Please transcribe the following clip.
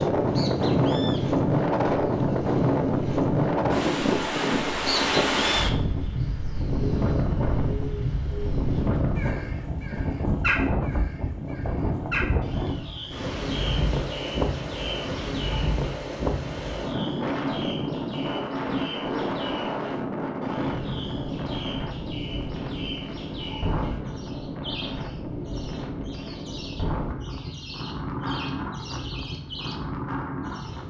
(no speech)